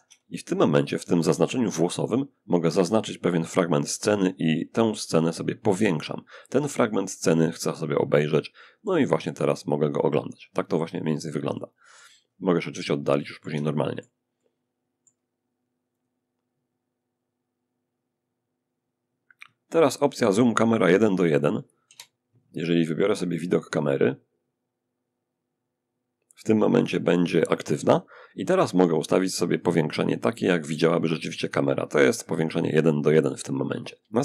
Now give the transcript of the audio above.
I w tym momencie, w tym zaznaczeniu włosowym mogę zaznaczyć pewien fragment sceny i tę scenę sobie powiększam. Ten fragment sceny chcę sobie obejrzeć, no i właśnie teraz mogę go oglądać. Tak to właśnie mniej więcej wygląda. Mogę się oczywiście oddalić już później normalnie. Teraz opcja Zoom kamera 1:1. Jeżeli wybiorę sobie widok kamery, w tym momencie będzie aktywna i teraz mogę ustawić sobie powiększenie takie, jak widziałaby rzeczywiście kamera. To jest powiększenie 1:1 w tym momencie.